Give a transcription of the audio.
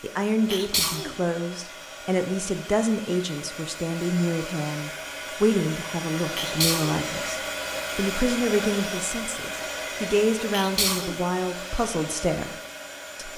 The iron gate had been closed, and at least a dozen agents were standing near at hand, waiting to have a look at the new arrivals. When the prisoner regained his senses, he gazed around him with a wild, puzzled stare.